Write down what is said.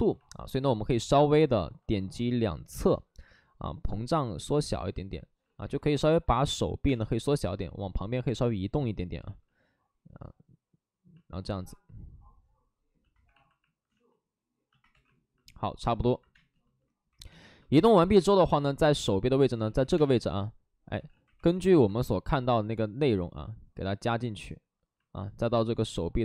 度啊，所以呢我们可以稍微的点击两侧啊，膨胀缩小一点点啊，就可以稍微把手臂呢可以缩小一点，往旁边可以稍微移动一点点啊，然后这样子，好，差不多。移动完毕之后的话呢，在手臂的位置呢，在这个位置啊，哎，根据我们所看到的那个内容啊，给它加进去啊，再到这个手臂